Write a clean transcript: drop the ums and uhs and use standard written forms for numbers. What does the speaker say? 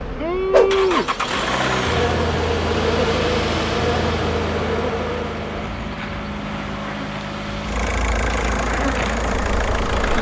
(no speech)